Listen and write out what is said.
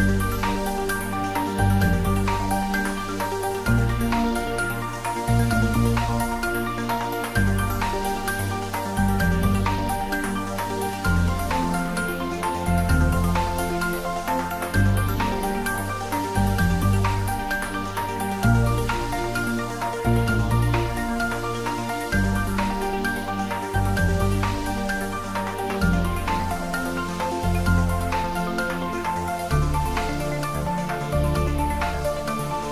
(no speech)